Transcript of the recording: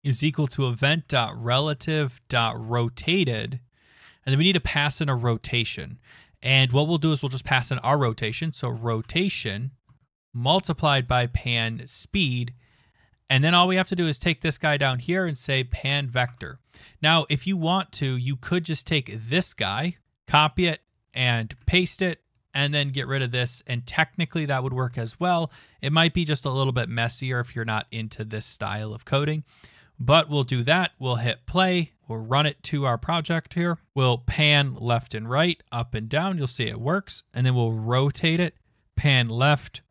is equal to event.relative.rotated, and then we need to pass in a rotation. And what we'll do is we'll just pass in our rotation. So rotation multiplied by pan speed. And then all we have to do is take this guy down here and say pan vector. Now, if you want to, you could just take this guy, copy it and paste it, and then get rid of this. And technically that would work as well. It might be just a little bit messier if you're not into this style of coding, but we'll do that. We'll hit play. We'll run it to our project here. We'll pan left and right, up and down. You'll see it works. And then we'll rotate it, pan left,